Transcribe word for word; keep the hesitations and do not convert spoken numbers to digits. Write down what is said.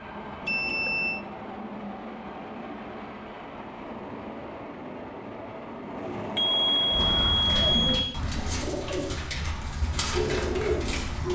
(no speech)